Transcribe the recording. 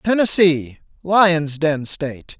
Tennessee, Lion's Den State.